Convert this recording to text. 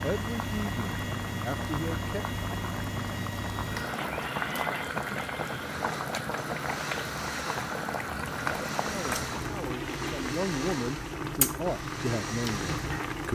every evening after he had kept it. A young woman who ought to have known it.